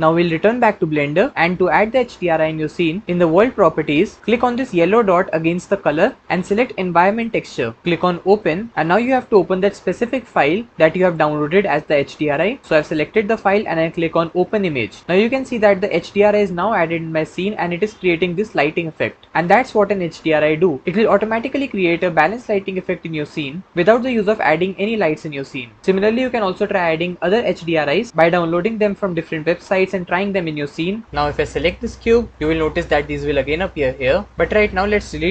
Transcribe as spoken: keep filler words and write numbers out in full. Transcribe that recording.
Now we'll return back to Blender, and to add the H D R I in your scene, in the world properties, click on this yellow dot against the color and select environment texture. Click on open, and now you have to open that specific file that you have downloaded as the H D R I. So I've selected the file and I click on open image. Now you can see that the H D R I is now added in my scene and it is creating this lighting effect. And that's what an H D R I do. It will automatically create a balanced lighting effect in your scene without the use of adding any lights in your scene. Similarly, you can also try adding other H D R Is by downloading them from different websites and trying them in your scene. Now if I select this cube, you will notice that these will again appear here. But right now let's delete